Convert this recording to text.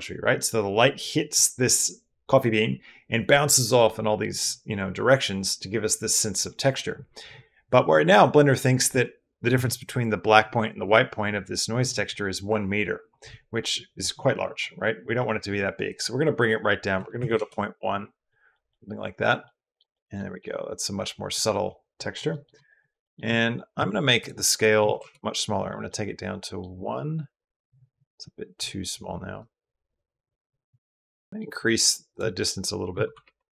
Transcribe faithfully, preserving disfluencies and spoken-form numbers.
right? So the light hits this coffee bean and bounces off in all these, you know, directions to give us this sense of texture. But right now, Blender thinks that the difference between the black point and the white point of this noise texture is one meter, which is quite large, right? We don't want it to be that big. So we're going to bring it right down. We're going to go to zero point one, something like that. And there we go. That's a much more subtle texture. And I'm going to make the scale much smaller. I'm going to take it down to one. It's a bit too small now. I'm going to increase the distance a little bit.